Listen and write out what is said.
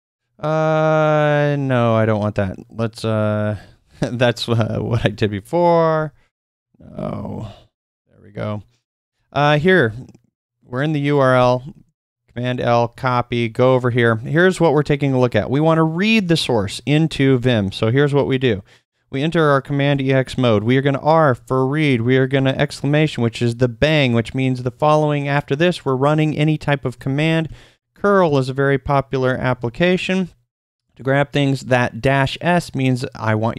No, I don't want that. Let's, that's what I did before. No, there we go. Here, we're in the URL, Command L, copy, go over here. Here's what we're taking a look at. We want to read the source into Vim. So here's what we do. We enter our Command EX mode. We are going to R for read. We are going to exclamation, which is the bang, which means the following after this. We're running any type of command. Curl is a very popular application. To grab things, that -S means I want